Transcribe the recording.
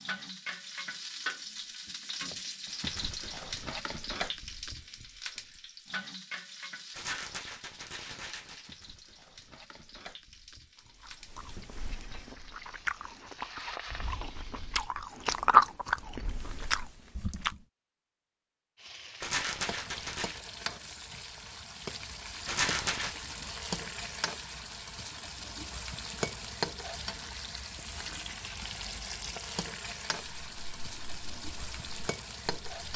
(no speech)